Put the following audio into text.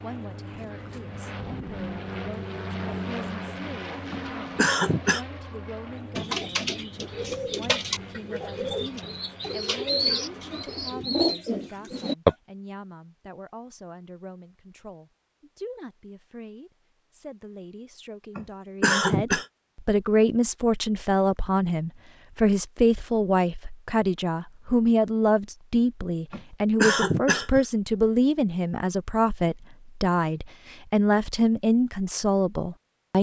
One went to Heraclius, Emperor of the Romans, but he was in Syria at the time, one to the Roman governor of Egypt, one to the king of Abyssinia, and one to each of the provinces of Gassan and Yamam that were also under Roman control. "Do not be afraid," said the lady, stroking Dotterine's head. But a great misfortune fell upon him, for his faithful wife Kadijah, whom he had loved deeply, and who was the first person to believe in him as a prophet, died, and left him inconsolable.